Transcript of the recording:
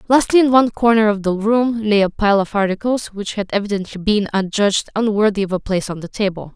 Lastly, in one corner of the room lay a pile of articles which had evidently been adjudged unworthy of a place on the table.